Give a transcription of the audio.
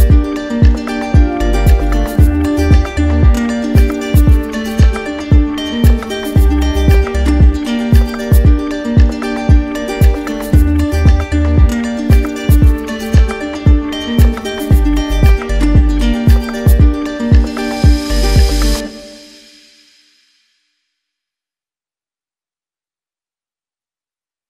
(no speech)